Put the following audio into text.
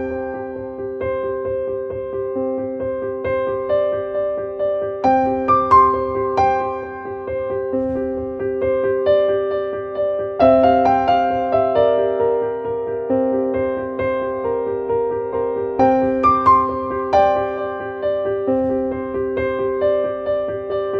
(no speech)